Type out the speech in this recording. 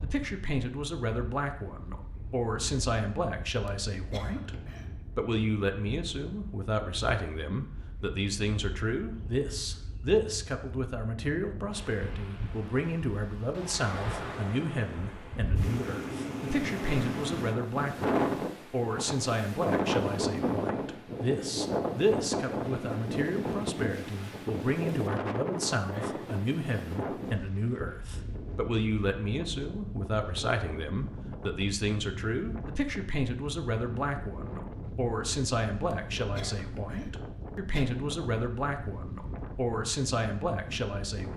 The picture painted was a rather black one, or since I am black, shall I say white? But will you let me assume, without reciting them, that these things are true? This, coupled with our material prosperity, will bring into our beloved South a new heaven and a new earth. The picture painted was a rather black one, or since I am black, shall I say white? This, coupled with our material prosperity, will bring into our beloved South a new heaven and a new earth. But will you let me assume, without reciting them, that these things are true? The picture painted was a rather black one, or since I am black, shall I say white? The picture painted was a rather black one, or since I am black, shall I say